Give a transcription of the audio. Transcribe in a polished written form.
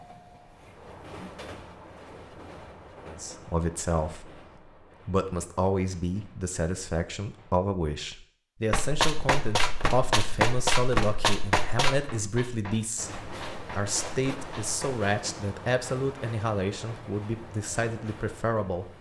of itself, but must always be the satisfaction of a wish. The essential content of the famous soliloquy in Hamlet is briefly this: our state is so wretched that absolute annihilation would be decidedly preferable